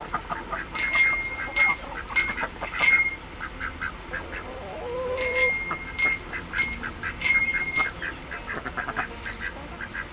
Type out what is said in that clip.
(no speech)